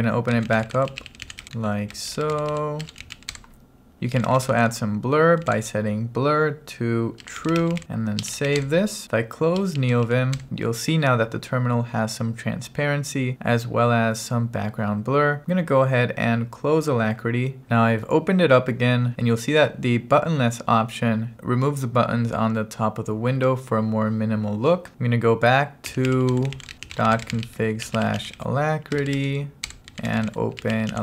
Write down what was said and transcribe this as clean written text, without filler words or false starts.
I'm gonna open it back up like so. You can also add some blur by setting blur to true and then save this. If I close NeoVim, you'll see now that the terminal has some transparency as well as some background blur. I'm gonna go ahead and close Alacritty. Now I've opened it up again and you'll see that the buttonless option removes the buttons on the top of the window for a more minimal look. I'm gonna go back to .config/Alacritty and open